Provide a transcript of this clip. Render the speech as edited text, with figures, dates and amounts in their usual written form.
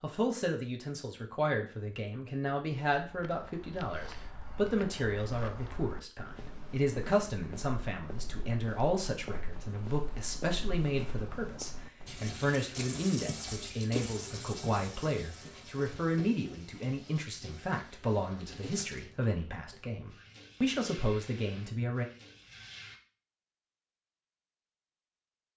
A full set of the utensils required for the game can now be had for about $50, but the materials are of the poorest kind. It is the custom in some families to enter all such records in a book especially made for the purpose, and furnished with an index which enables the Kokwai player to refer immediately to any interesting fact belonging to the history of any past game. We shall suppose the game to be a